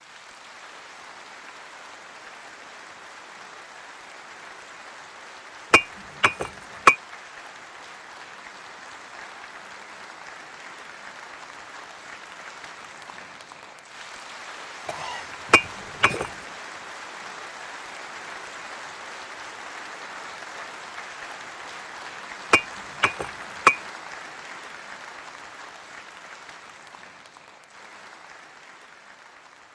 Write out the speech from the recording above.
(no speech)